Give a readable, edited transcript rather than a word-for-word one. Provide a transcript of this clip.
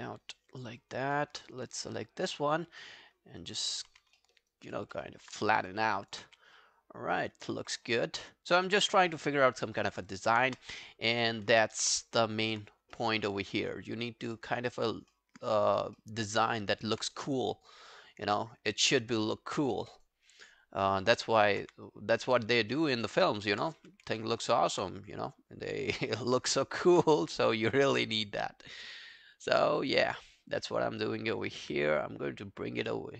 out like that. Let's select this one and just, you know, kind of flatten out. All right, looks good. So I'm just trying to figure out some kind of a design, and that's the main point over here. You need to kind of a design that looks cool. You know, it should look cool. That's what they do in the films, you know. Thing looks awesome, you know. They look so cool, so you really need that. So yeah, that's what I'm doing over here. I'm going to bring it over